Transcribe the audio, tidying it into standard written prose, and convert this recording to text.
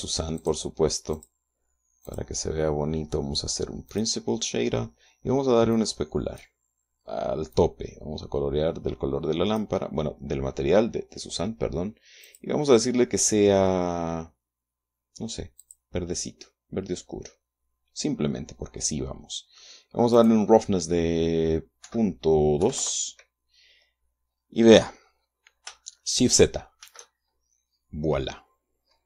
Susan, por supuesto. Para que se vea bonito vamos a hacer un Principled Shader y vamos a darle un especular al tope. Vamos a colorear del color de la lámpara, bueno, del material de Susan, perdón. Y vamos a decirle que sea, no sé, verdecito, verde oscuro. Simplemente porque sí, vamos. Vamos a darle un roughness de 0.2. Y vea, Shift Z. Voilà.